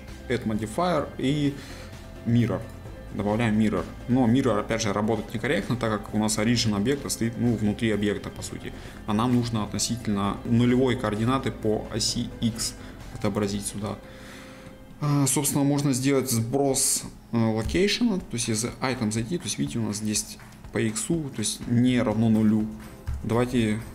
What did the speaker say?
Add modifier и mirror. Добавляем mirror. Но mirror, опять же, работает некорректно, так как у нас origin объекта стоит внутри объекта, по сути. А нам нужно относительно нулевой координаты по оси X отобразить сюда. Собственно, можно сделать сброс location, то есть из item зайти, то есть видите, у нас здесь по X, то есть не равно нулю. Давайте